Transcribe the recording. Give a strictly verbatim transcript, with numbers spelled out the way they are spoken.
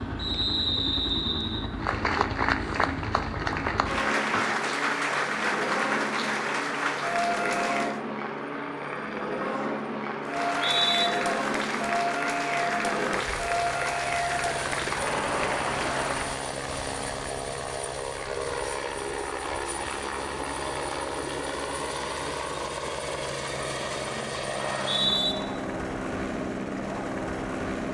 (no speech)